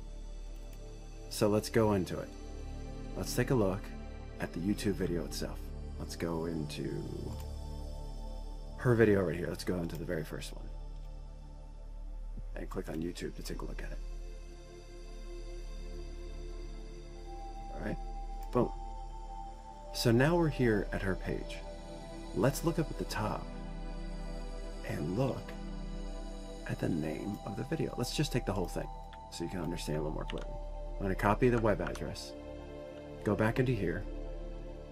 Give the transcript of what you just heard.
So let's go into it. Let's take a look at the YouTube video itself. Let's go into her video right here. Let's go into the very first one. And click on YouTube to take a look at it. Alright, boom. So now we're here at her page. Let's look up at the top and look at the name of the video. Let's just take the whole thing so you can understand a little more clearly. I'm going to copy the web address, go back into here,